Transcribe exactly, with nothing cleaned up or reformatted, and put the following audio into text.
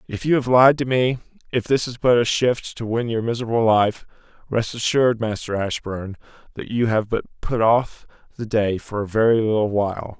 If you have lied to me, if this is but a shift to win your miserable life, rest assured, Master Ashburn, that you have but put off the day for a very little while.